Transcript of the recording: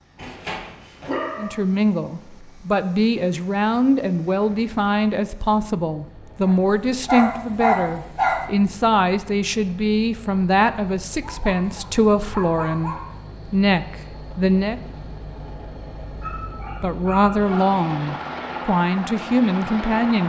intermingle, but be as round and well-defined as possible. The more distinct the better. In size they should be from that of a sixpence to a florin. Neck. The neck, but rather long, twined to human companionship.